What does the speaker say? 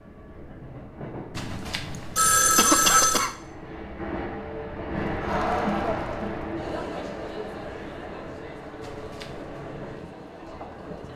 (no speech)